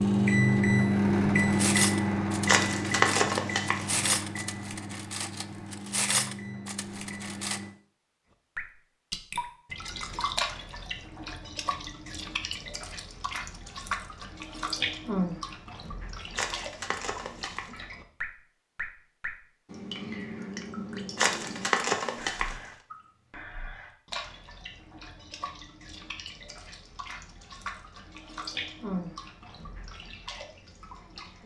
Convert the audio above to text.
(no speech)